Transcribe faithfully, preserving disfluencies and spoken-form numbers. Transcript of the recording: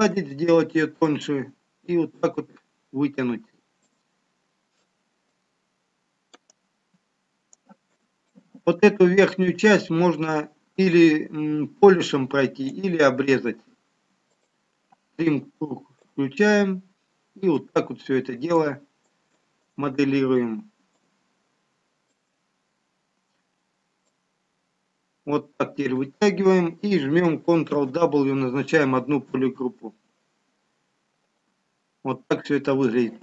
сделать ее тоньше и вот так вот вытянуть. Вот эту верхнюю часть можно или полишем пройти, или обрезать. Трим включаем и вот так вот все это дело моделируем. Вот так теперь вытягиваем и жмем контрол дабл ю, назначаем одну полигруппу. Вот так все это выглядит.